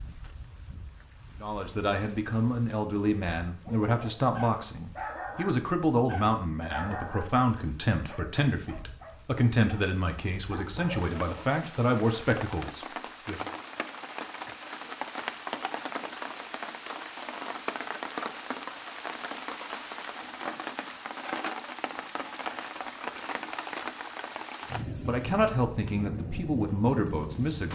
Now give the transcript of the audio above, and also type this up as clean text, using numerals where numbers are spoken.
Acknowledged that I had become an elderly man and would have to stop boxing. He was a crippled old mountain man with a profound contempt for tenderfeet, a contempt that in my case was accentuated by the fact that I wore spectacles. But I cannot help thinking that the people with motorboats miss a